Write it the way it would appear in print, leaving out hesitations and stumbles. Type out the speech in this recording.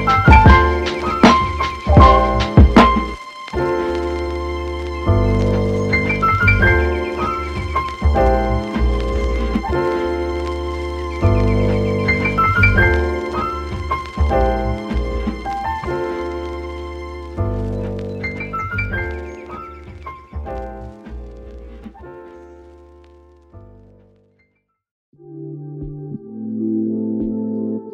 (no speech)